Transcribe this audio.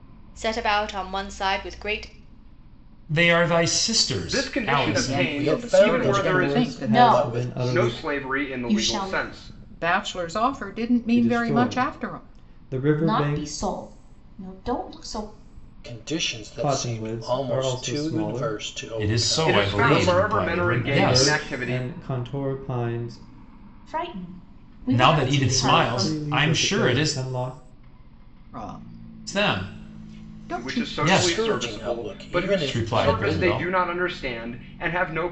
set about on one side with great... They are thy sisters. This condition obtained even where there is no slavery in the legal sense. Bachelor's offer didn't mean very much after all. The riverbank... Not be sold. No, don't look so... Conditions that seem almost too inverse to overcome. It is so, I believe. Wherever men are engaged in activity. And contour pines. Frightened. Now that Edith smiles, I'm sure it is... It's them. Which is socially serviceable, but whose service they do not understand and have no